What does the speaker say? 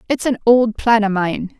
It's an old plan of mine.